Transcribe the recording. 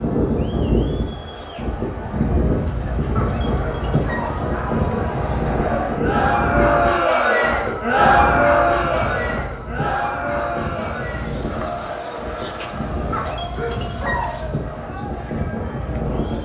(no speech)